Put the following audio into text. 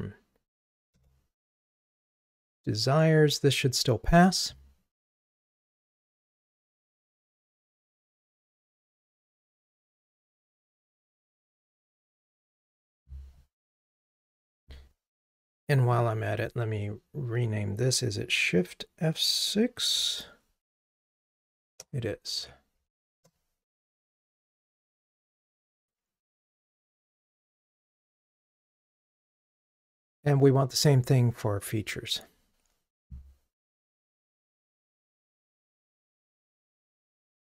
Desires, this should still pass. And while I'm at it, let me rename this. Is it Shift F6? It is. And we want the same thing for features.